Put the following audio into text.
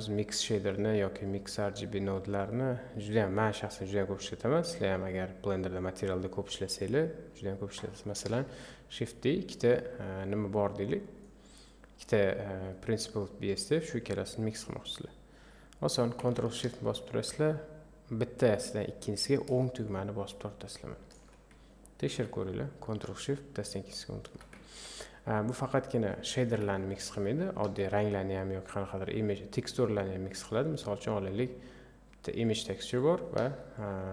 mix shaderni yoki mix RGB nodelarni men shaxsan juda ko'p ishlataman. Sizlar ham agar Blenderda materialda ko'p ishlasanglar, juda ko'p ishlatasiz. Masalan, Shift D ikkita nima bor deylik. Ikkita Principal BSD shu ikkalasini mix qilmoqchisizlar. Oson, Ctrl Shift bosib turasizlar. Bittasidan ikkinchisiga o'ng tugmani bosib tortasizlar. Tekshirib ko'ringlar. Ctrl Shift bittasidan ikkinchisiga o'ng tugma. Bu faqatgina shaderlarni mix qilmaydi, oddiy ranglarni ham yoki qanaqadir image teksturlarni ham mix qiladi. Misol uchun olaylik, bitta image texture bor va